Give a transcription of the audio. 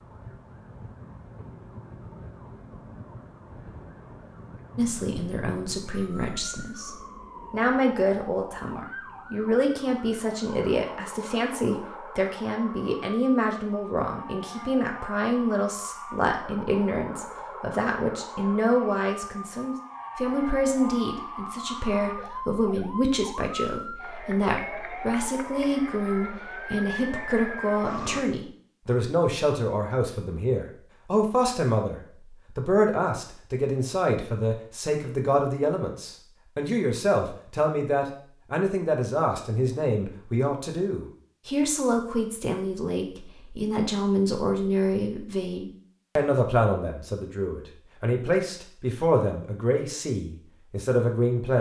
Honestly, in their own supreme righteousness. Now, my good old Tamar, you really can't be such an idiot as to fancy there can be any imaginable wrong in keeping that prying little slut in ignorance of that which in no wise concerns family prayers indeed, and such a pair of women witches by Jove, and that rascally groom and a hypocritical attorney. There is no shelter or house for them here. Oh, foster mother, the bird asked to get inside for the sake of the god of the elements, and you yourself tell me that anything that is asked in his name we ought to do. Here soliloquized Stanley Lake in that gentleman's ordinary vein. Another plan on them, said the druid, and he placed before them a grey sea instead of a green plain.